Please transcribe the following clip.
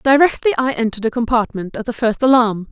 Directly I entered the compartment at the first alarm,